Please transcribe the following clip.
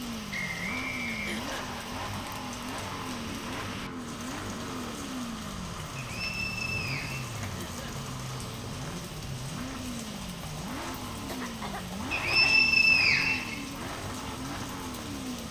(no speech)